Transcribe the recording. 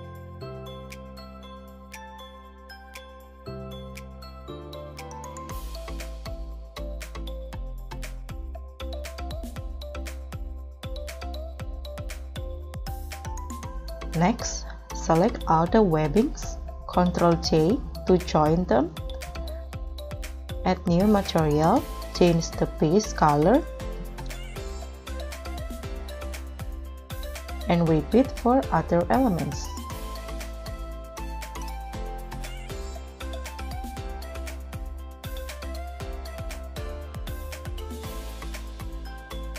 Next, select all the webbings, Ctrl-J to join them. Add new material, change the base color, and repeat for other elements.